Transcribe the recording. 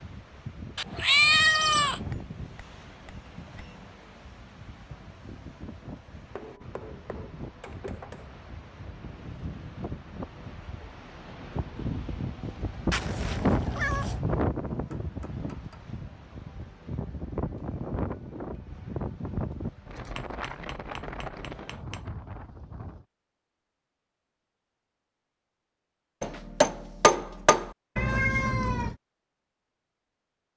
(no speech)